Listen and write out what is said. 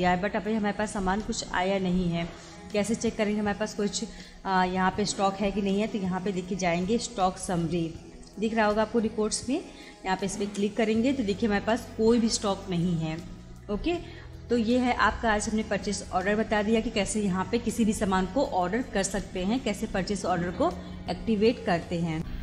यार, बट अभी हमारे पास सामान कुछ आया नहीं है। कैसे चेक करेंगे हमारे पास कुछ यहाँ पे स्टॉक है कि नहीं है? तो यहाँ पे देखिए जाएंगे स्टॉक समरी, दिख रहा होगा आपको रिपोर्ट्स में, यहाँ पे इस पर क्लिक करेंगे तो देखिए हमारे पास कोई भी स्टॉक नहीं है। ओके, तो ये है आपका आज हमने परचेस ऑर्डर बता दिया कि कैसे यहाँ पे किसी भी सामान को ऑर्डर कर सकते हैं, कैसे परचेस ऑर्डर को एक्टिवेट करते हैं।